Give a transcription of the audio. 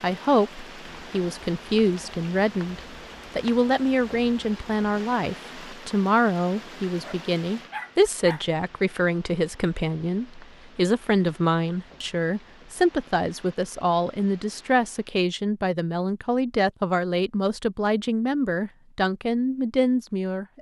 I hope," he was confused and reddened, "that you will let me arrange and plan our life. Tomorrow," he was beginning. "This," said Jack, referring to his companion, "is a friend of mine, sure, sympathize with us all in the distress occasioned by the melancholy death of our late most obliging member, Duncan Dinsmuir,